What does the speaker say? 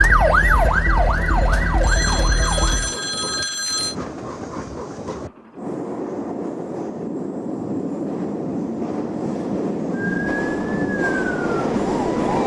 (no speech)